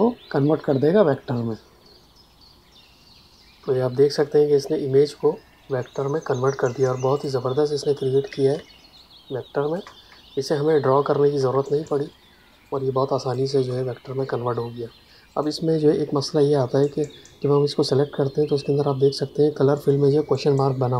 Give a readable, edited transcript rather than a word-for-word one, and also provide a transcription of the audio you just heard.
को कन्वर्ट कर देगा वेक्टर में। तो ये आप देख सकते हैं कि इसने इमेज को वेक्टर में कन्वर्ट कर दिया और बहुत ही ज़बरदस्त इसने क्रिएट किया है वेक्टर में। इसे हमें ड्रॉ करने की ज़रूरत नहीं पड़ी और ये बहुत आसानी से जो है वेक्टर में कन्वर्ट हो गया। अब इसमें जो है एक मसला ये आता है कि जब हम इसको सेलेक्ट करते हैं तो इसके अंदर आप देख सकते हैं कलर फील्ड में जो क्वेश्चन मार्क बना